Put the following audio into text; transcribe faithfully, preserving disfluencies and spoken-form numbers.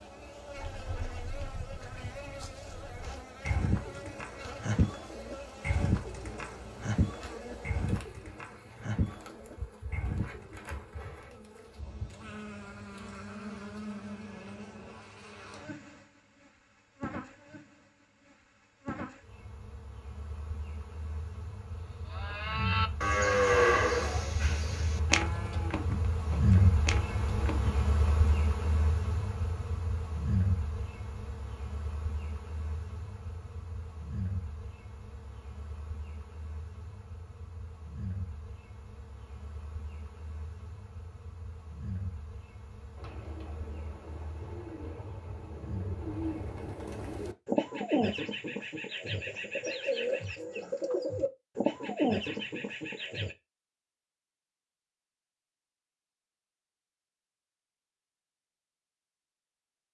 (no speech)